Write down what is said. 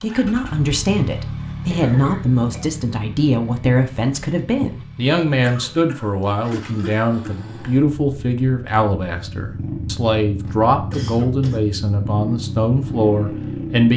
He could not understand it. He had not the most distant idea what their offense could have been. The young man stood for a while looking down at the beautiful figure of Alabaster. The slave dropped the golden basin upon the stone floor and